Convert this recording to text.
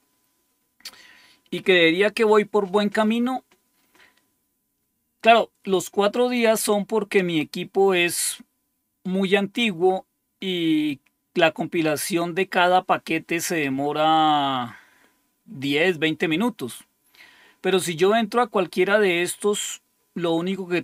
y creería que voy por buen camino. Claro, los 4 días son porque mi equipo es muy antiguo y la compilación de cada paquete se demora 10, 20 minutos. Pero si yo entro a cualquiera de estos, lo único que